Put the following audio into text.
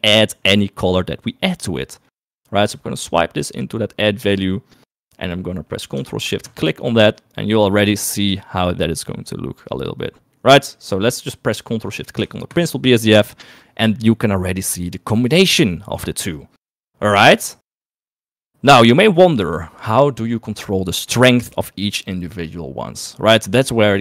add any color that we add to it. Right, so I'm going to swipe this into that add value, and I'm going to press Ctrl-Shift-Click on that, and you'll already see how that is going to look a little bit. Right, so let's just press Ctrl-Shift-Click on the Principled BSDF, and you can already see the combination of the two. All right. Now, you may wonder, how do you control the strength of each individual ones, right? That's where